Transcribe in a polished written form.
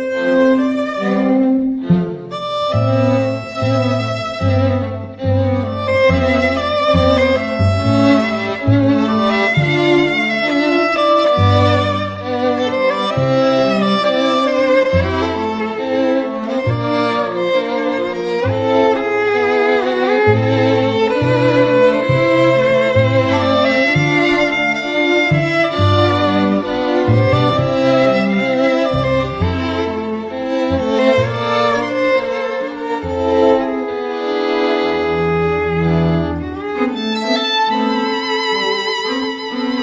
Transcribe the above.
(no speech)